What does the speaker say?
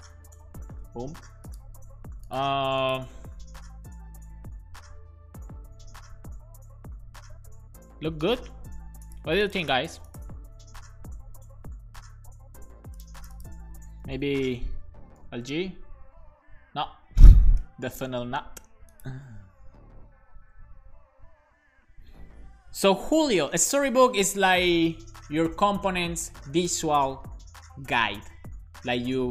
Boom. Look good? What do you think, guys? Maybe LG? No, definitely not. So Julio, a storybook is like your components visual guide, like you